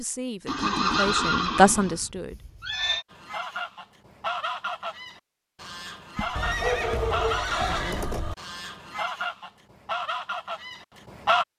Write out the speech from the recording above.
perceive that contemplation, thus understood,